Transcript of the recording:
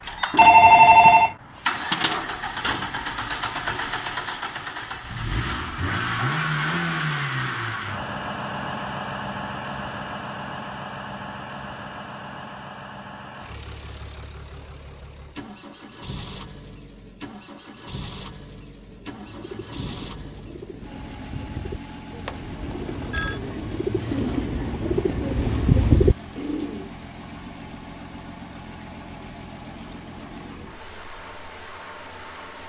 (no speech)